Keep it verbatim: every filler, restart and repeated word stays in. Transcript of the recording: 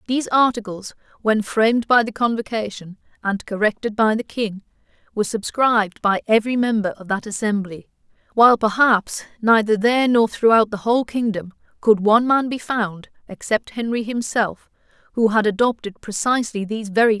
These articles, when framed by the Convocation and corrected by the King, were subscribed by every member of that assembly, while perhaps neither there nor throughout the whole kingdom could one man be found, except Henry himself, who had adopted precisely these very